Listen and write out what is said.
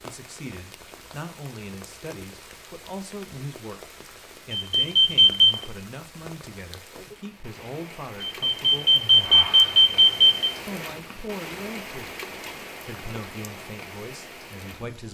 He succeeded not only in his studies, but also in his work, and the day came when he put enough money together to keep his old father comfortable and happy. "Oh, my poor Lantern," said Pinocchio in a faint voice, as he wiped his